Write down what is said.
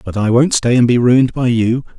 But I won't stay and be ruined by you.